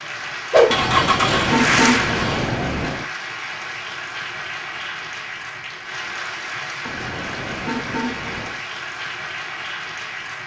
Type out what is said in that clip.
(no speech)